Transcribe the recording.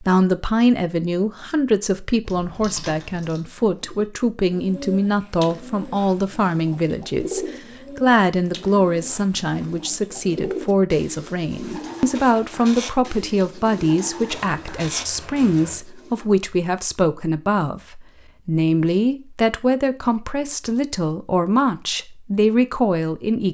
Down the Pine Avenue, hundreds of people on horseback and on foot were trooping into Minato from all the farming villages, glad in the glorious sunshine which succeeded 4 days of rain. It is about from the property of bodies which act as springs, of which we have spoken above, namely, that whether compressed little or much, they recoil in equal